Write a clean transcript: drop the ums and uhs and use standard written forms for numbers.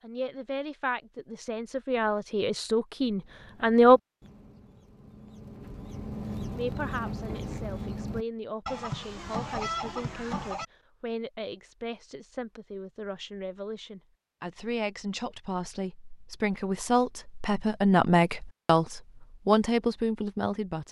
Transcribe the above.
And yet the very fact that the sense of reality is so keen and the may perhaps in itself explain the opposition Hull House has encountered when it expressed its sympathy with the Russian Revolution. Add 3 eggs and chopped parsley. Sprinkle with salt, pepper and nutmeg. Salt. 1 tablespoonful of melted butter.